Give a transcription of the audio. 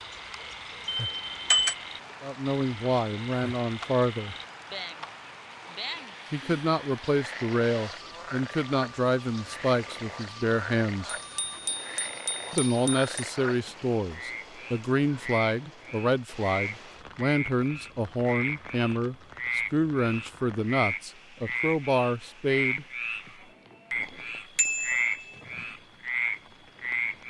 Without knowing why, and ran on farther. Bang. Bang. He could not replace the rail, and could not drive in the spikes with his bare hands. And all necessary stores: a green flag, a red flag, lanterns, a horn, hammer, screw wrench for the nuts, a crowbar, spade,